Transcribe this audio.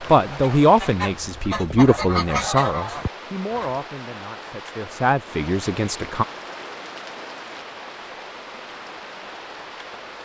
But, though he often makes his people beautiful in their sorrow, he more often than not sets their sad figures against a